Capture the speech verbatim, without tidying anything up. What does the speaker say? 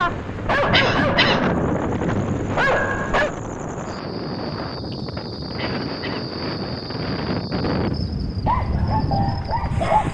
(no speech)